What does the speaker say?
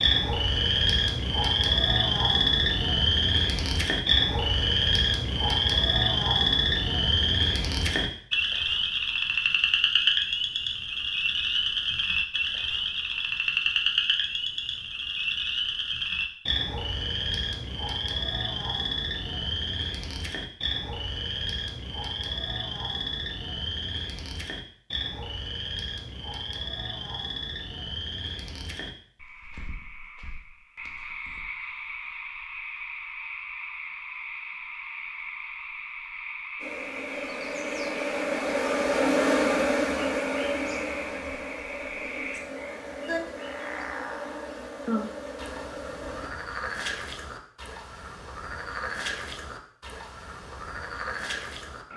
(no speech)